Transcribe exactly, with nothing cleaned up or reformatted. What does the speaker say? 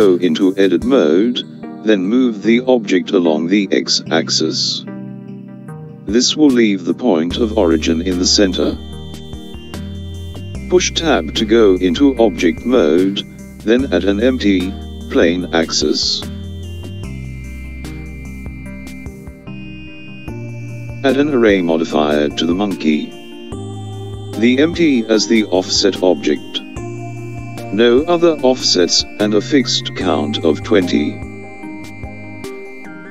Go into edit mode, then move the object along the x-axis. This will leave the point of origin in the center. Push tab to go into object mode, then add an empty, plane axis. Add an array modifier to the monkey. The empty as the offset object. No other offsets and a fixed count of twenty.